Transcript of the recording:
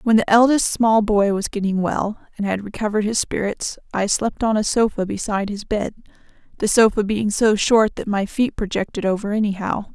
When the eldest small boy was getting well and had recovered his spirits, I slept on a sofa beside his bed, the sofa being so short that my feet projected over anyhow.